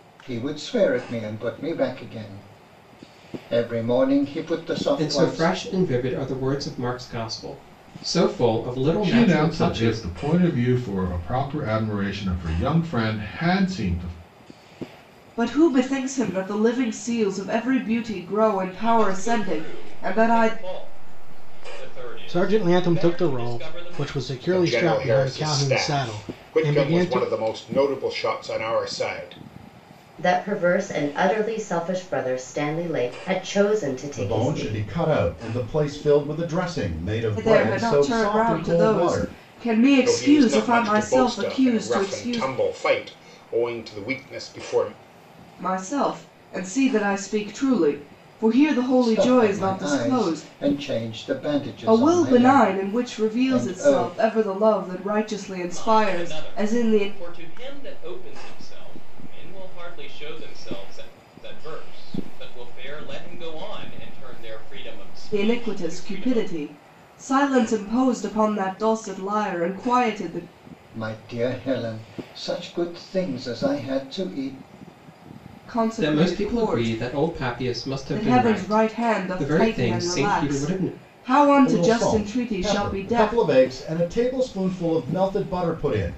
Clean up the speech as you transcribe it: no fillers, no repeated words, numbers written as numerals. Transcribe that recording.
He would swear at me and put me back again. Every morning he put the soft And so fresh and vivid are the words of Mark's Gospel, so full of little natural touches. She announced that if the point of view for a proper admiration of her young friend had seemed to... But who bethinks him that the living seals of every beauty grow in power ascending, and that Sergeant Latham took the roll, which was securely strapped behind Calhoun's saddle, and began to... one of the most notable shots on our side. That perverse and utterly selfish brother, Stanley Lake, had chosen to take his leave. The bone should be cut out, and the place filled with a dressing made of bread soaked soft in cold water. Can me excuse if I myself accuse to excuse... tumble fight, owing to the weakness before myself, and see that I speak truly. For here the holy joy is not disclosed, and changed the bandages a will benign in which reveals itself ever the love that righteously inspires, as in the... For to him that opens himself, men will hardly show themselves adverse, but will fair let him go on, and turn their freedom of speech. The iniquitous cupidity. Silence imposed upon that dulcet lyre, and quieted the... My dear Helen, such good things as I had to eat. That most people agree that old Papias must have been right hand the very thing St. Peter would have known. How unto just entreaty shall be deaf. A couple of eggs and a tablespoonful of melted butter put in.